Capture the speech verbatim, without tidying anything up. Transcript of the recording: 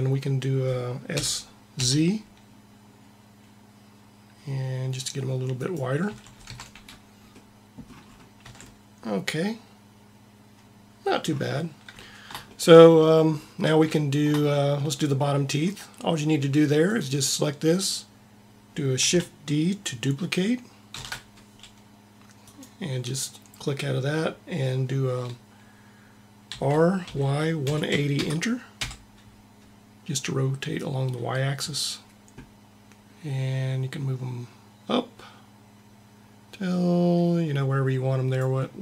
And we can do a S Z, and just to get them a little bit wider. Okay, not too bad. So um, now we can do, uh, let's do the bottom teeth. All you need to do there is just select this, do a Shift D to duplicate, and just click out of that and do a R Y one eighty enter, just to rotate along the Y-axis. And you can move them up till, you know, wherever you want them there. What